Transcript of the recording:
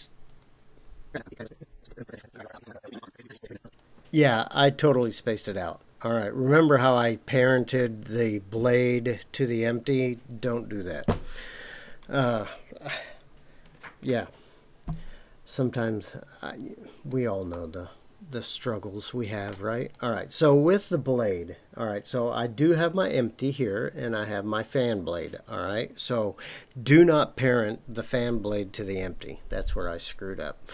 Yeah, I totally spaced it out. All right, remember how I parented the blade to the empty? Don't do that. Yeah, sometimes we all know the struggles we have, right? All right, so with the blade, all right, so I do have my empty here, and I have my fan blade, all right? So do not parent the fan blade to the empty. That's where I screwed up.